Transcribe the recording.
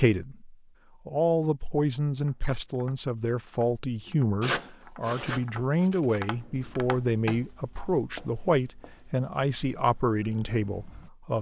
hated. All the poisons and pestilence of their faulty humor are to be drained away before they may approach the white and icy operating table of